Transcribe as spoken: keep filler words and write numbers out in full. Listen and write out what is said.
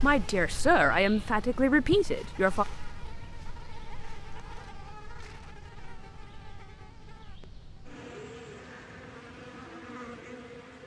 My dear sir, I emphatically repeated. Your fa-